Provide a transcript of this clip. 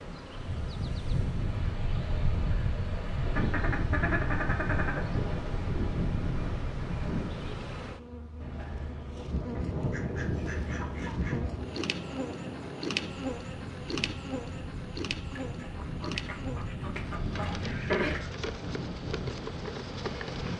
(no speech)